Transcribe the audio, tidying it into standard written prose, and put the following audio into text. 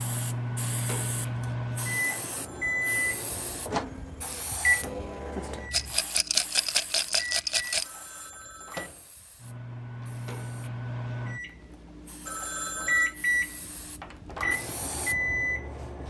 (no speech)